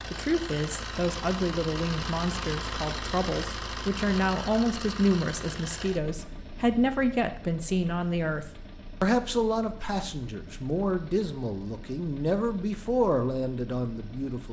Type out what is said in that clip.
The truth is, those ugly little winged monsters called troubles, which are now almost as numerous as mosquitoes, had never yet been seen on the earth. Perhaps a lot of passengers, more dismal looking, never before landed on the beautiful